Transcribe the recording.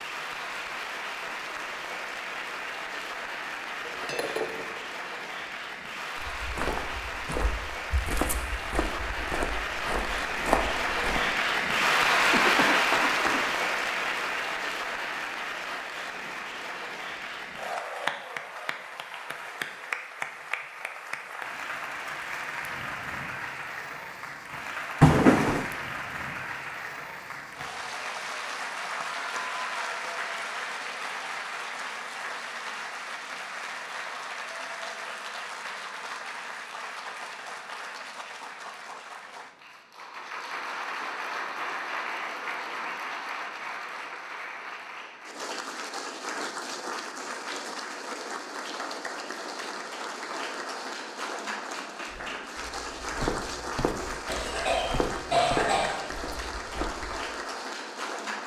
(no speech)